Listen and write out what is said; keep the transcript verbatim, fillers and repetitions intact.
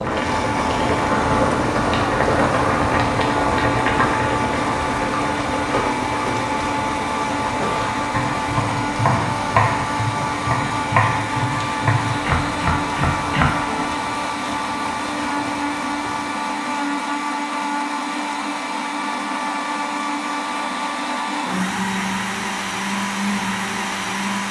(no speech)